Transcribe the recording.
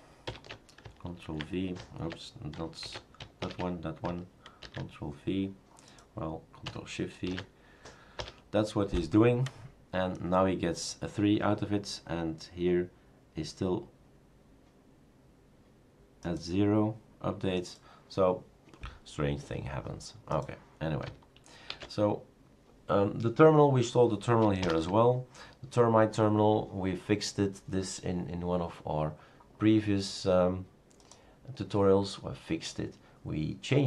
Control V, oops, not that one, Control V, well, Control Shift V. That's what he's doing, and now he gets a 3 out of it, and here is still at 0 updates, so strange thing happens. Okay, anyway, so the terminal, we installed the terminal here as well. The Termite terminal, we fixed this in one of our previous tutorials. We fixed it, we changed